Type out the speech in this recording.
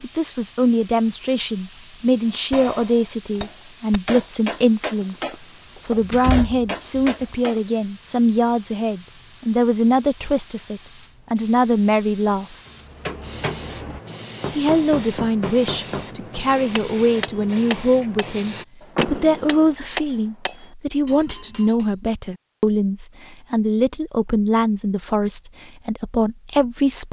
But this was only a demonstration made in sheer audacity and blitzen insolence, for the brown head soon appeared again some yards ahead, and there was another twist of it, and another merry laugh. He held no defined wish to carry her away to a new home with him, but there arose a feeling that he wanted to know her better, and the little open lands in the forest, and upon every spot